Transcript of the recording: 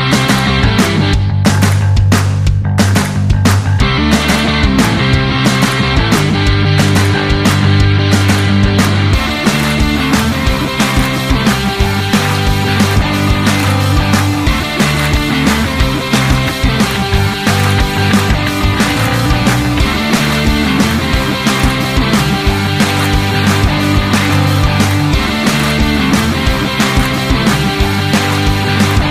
(no speech)